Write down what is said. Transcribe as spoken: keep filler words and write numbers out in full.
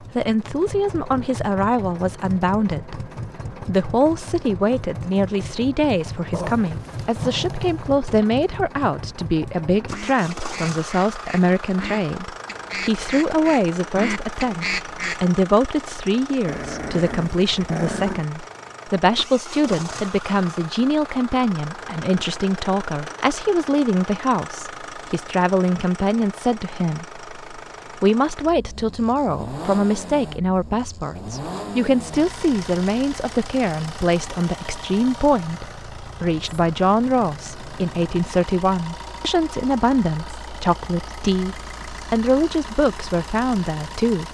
The enthusiasm on his arrival was unbounded. The whole city waited nearly three days for his coming. As the ship came close, they made her out to be a big tramp from the South American trade. He threw away the first attempt and devoted three years to the completion of the second. The bashful student had become the genial companion and interesting talker. As he was leaving the house, his traveling companion said to him, "We must wait till tomorrow from a mistake in our passports. You can still see the remains of the cairn placed on the extreme point, reached by John Ross in eighteen thirty-one. Provisions in abundance, chocolate, tea, and religious books were found there too.